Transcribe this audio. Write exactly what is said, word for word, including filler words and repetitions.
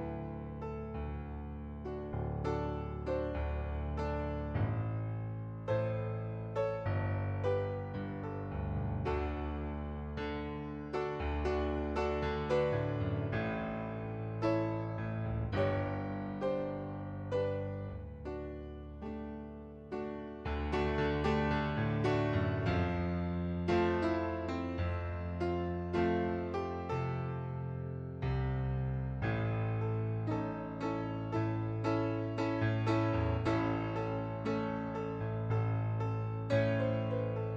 (no speech)